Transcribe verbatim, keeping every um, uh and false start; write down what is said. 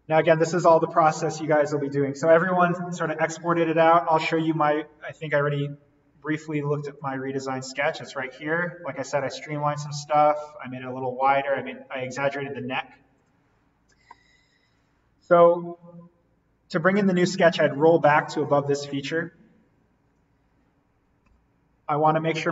Now again, this is all the process you guys will be doing. So everyone sort of exported it out. I'll show you my, I think I already briefly looked at my redesigned sketch. It's right here. Like I said, I streamlined some stuff. I made it a little wider. I made, I exaggerated the neck. So to bring in the new sketch, I'd roll back to above this feature. I want to make sure